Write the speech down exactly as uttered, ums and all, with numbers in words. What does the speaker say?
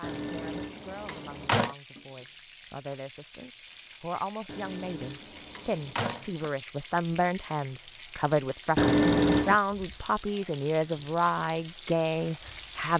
and there are little girls among the throngs of boys, whether their sisters, who are almost young maidens, thin, feverish, with sunburnt hands, covered with freckles, round with poppies and ears of rye, gay, have